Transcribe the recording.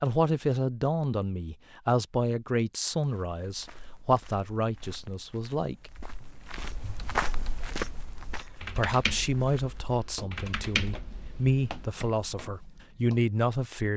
And what if it had dawned on me, as by a great sunrise, what that righteousness was like? Perhaps she might have taught something to me, the philosopher. You need not have feared